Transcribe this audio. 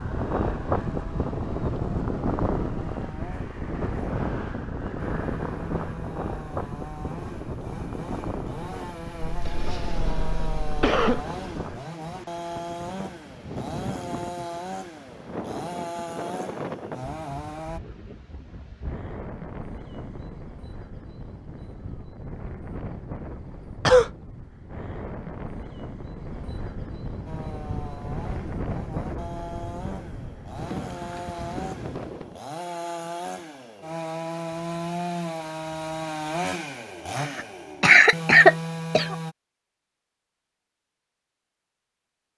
(no speech)